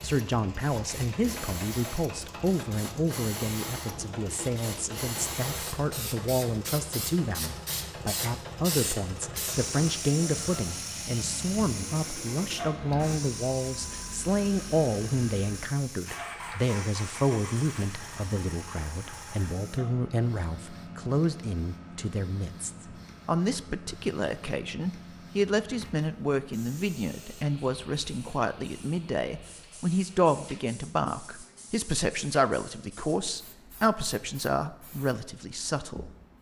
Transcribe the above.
Sir John Powis and his party repulsed over and over again the efforts of the assailants against that part of the wall entrusted to them, but at other points the French gained a footing, and swarming up rushed along the walls, slaying all whom they encountered. There was a forward movement of the little crowd, and Walter and Ralph closed in to their midst. On this particular occasion, he had left his men at work in the vineyard, and was resting quietly at midday, when his dog began to bark. His perceptions are relatively coarse, our perceptions are relatively subtle.